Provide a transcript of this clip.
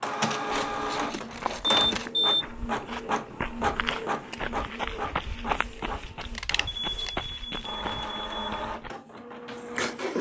(no speech)